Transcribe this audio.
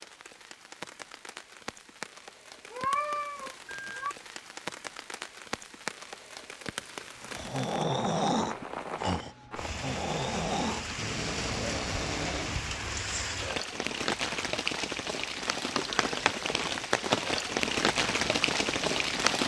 (no speech)